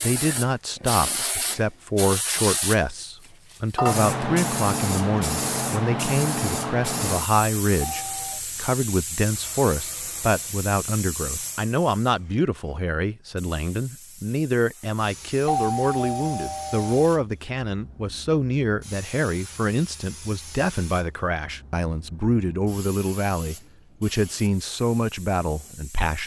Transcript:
They did not stop except for short rests until about 3 o'clock in the morning, when they came to the crest of a high ridge covered with dense forest, but without undergrowth. "I know I'm not beautiful, Harry," said Langdon. "Neither am I killed or mortally wounded." The roar of the cannon was so near that Harry, for an instant, was deafened by the crash. Silence brooded over the little valley, which had seen so much battle and passion.